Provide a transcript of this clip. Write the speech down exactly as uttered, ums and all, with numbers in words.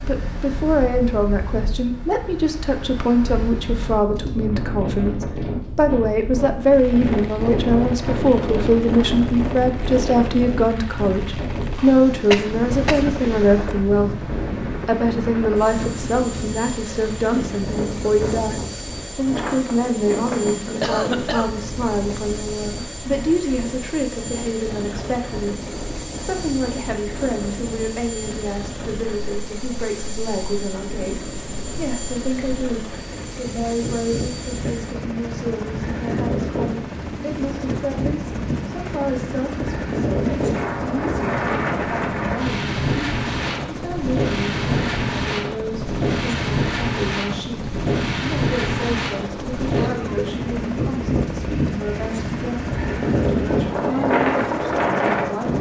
But before I enter on that question, let me just touch a point on which your father took me into confidence. By the way, it was that very evening on which I once before fulfilled the mission for you, Fred, just after you had gone to college. No, children, there is a better thing on earth than wealth. A better thing than life itself, and that is to have done something before you die, for which good men may honour you from father to father smile upon your work. But duty has a trick of behaving unexpectedly. Something like a heavy friend whom we have amiably asked to visit us if he breaks his leg within our gate. Yes, I think I do. So very bravely, her face getting more serious and her hands falling. It must have sadly, so far as self is concerned, easy to think of having money. She found knitting and planting under a rose tree thinking of Effie and our sheep. She never did say so, but before I know she made me promise not to speak to her about it again. Too much refined and artificial in one's life.